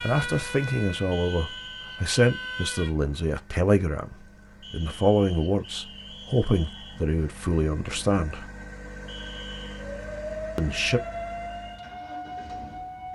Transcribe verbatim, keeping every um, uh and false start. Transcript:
And after thinking this all over, I sent Mister Lindsay a telegram in the following words, hoping that he would fully understand. And ship